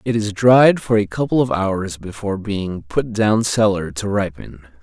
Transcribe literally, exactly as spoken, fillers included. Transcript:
It is dried for a couple of hours before being put down cellar to ripen.